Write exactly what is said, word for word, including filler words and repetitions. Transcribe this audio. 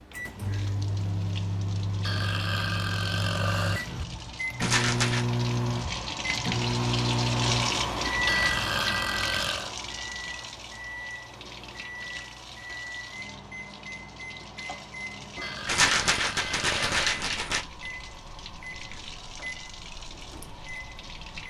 (no speech)